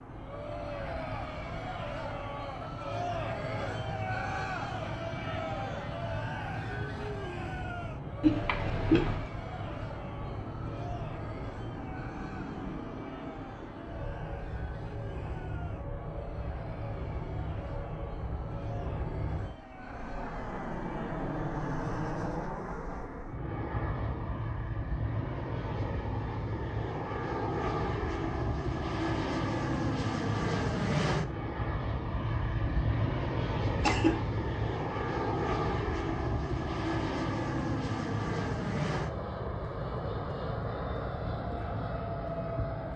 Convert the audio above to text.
(no speech)